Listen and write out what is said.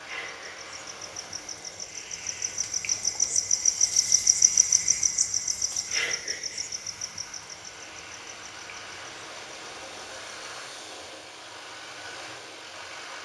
(no speech)